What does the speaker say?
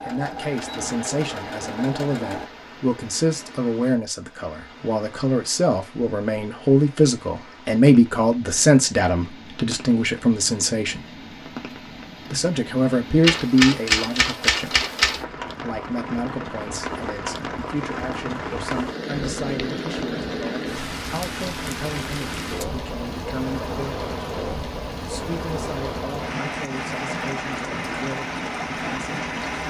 In that case, the sensation as a mental event will consist of awareness of the color, while the color itself will remain wholly physical and may be called the sense datum to distinguish it from the sensation. The subject, however, appears to be a logical fiction, like mathematical points and its future action or some undecided issue as powerful, compelling images which can determine the will, sweeping aside all contrary satisfactions of the will and capacity.